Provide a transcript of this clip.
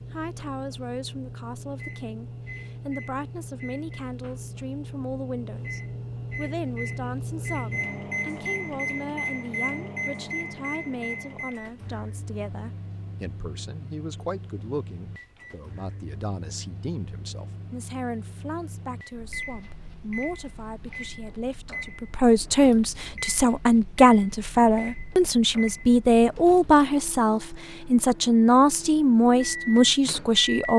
High towers rose from the castle of the king, and the brightness of many candles streamed from all the windows. Within was dance and song, and King Waldemar and the young, richly attired maids of honor danced together. In person, he was quite good-looking, though not the Adonis he deemed himself. Miss Heron flounced back to her swamp, mortified because she had left to propose terms to so ungallant a fellow. And soon she must be there all by herself in such a nasty, moist, mushy, squishy old